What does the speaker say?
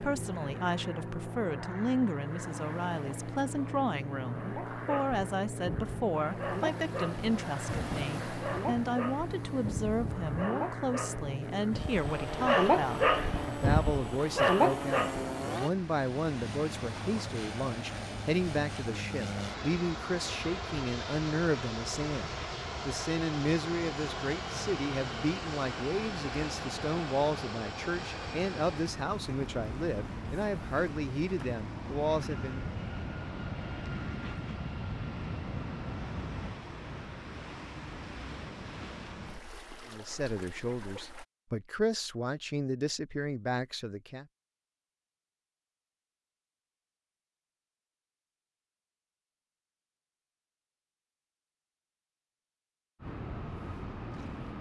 Personally, I should have preferred to linger in Mrs. O'Reilly's pleasant drawing-room, for, as I said before, my victim interested me, and I wanted to observe him more closely and hear what he talked about. A babble of voices broke out. One by one, the boats were hastily launched, heading back to the ship, leaving Chris shaking and unnerved on the sand. The sin and misery of this great city have beaten like waves against the stone walls of my church and of this house in which I live, and I have hardly heeded them. The walls have been... on the set of their shoulders. But Chris, watching the disappearing backs of the cat...